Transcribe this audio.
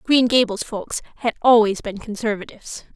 Green Gables folks had always been conservatives.